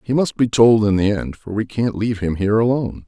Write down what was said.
He must be told in the end, for we can't leave him here alone."